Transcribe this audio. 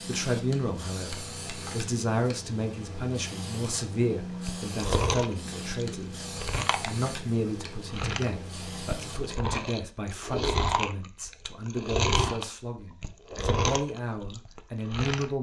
The tribunal, however, was desirous to make his punishment more severe than that of felons or traitors, and not merely to put him to death, but to put him to death by frightful torments, to undergo his first flogging, at an early hour, an innumerable